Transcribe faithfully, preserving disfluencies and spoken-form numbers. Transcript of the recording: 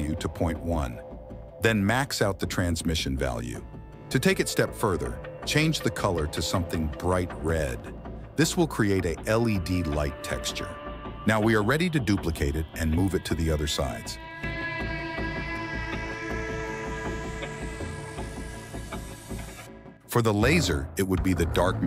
to point one. Then max out the transmission value. To take it a step further, change the color to something bright red. This will create a L E D light texture. Now we are ready to duplicate it and move it to the other sides. For the laser, it would be the dark